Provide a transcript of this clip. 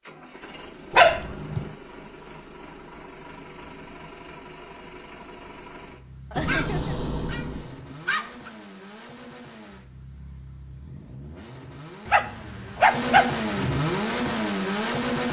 (no speech)